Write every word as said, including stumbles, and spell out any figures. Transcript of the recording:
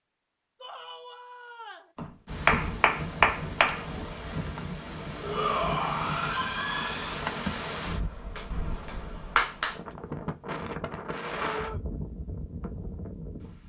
(no speech)